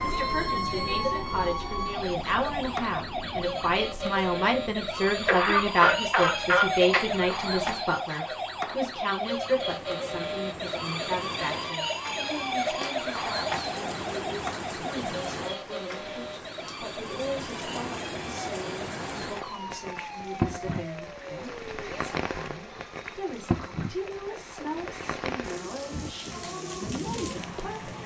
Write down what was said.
Mr. Perkins remained in the cottage for nearly an hour and a half, and a quiet smile might have been observed hovering about his lips as he bade good night to Mrs. Butler, whose countenance reflected something of his own satisfaction. "Then you tell me that there is a twin also related, but because it's not the same, no conversation will be slipping." "Oh," said Fanny. "There is a continuous smell of steamer, or machinery, or noise of craft.